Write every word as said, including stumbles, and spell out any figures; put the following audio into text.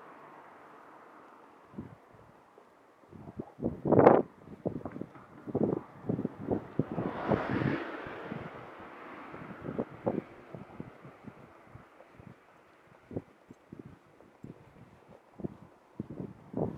(no speech)